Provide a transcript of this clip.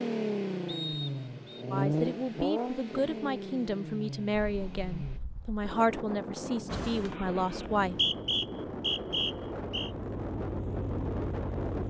That it will be for the good of my kingdom for me to marry again, though my heart will never cease to be with my lost wife.